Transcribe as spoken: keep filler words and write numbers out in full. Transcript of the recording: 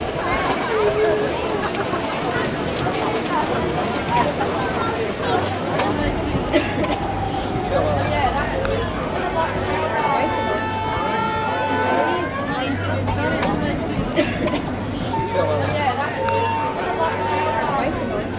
Bicycle.